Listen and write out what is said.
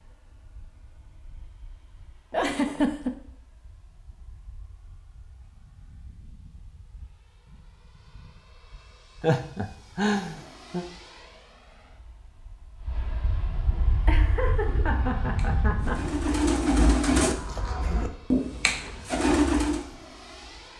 (no speech)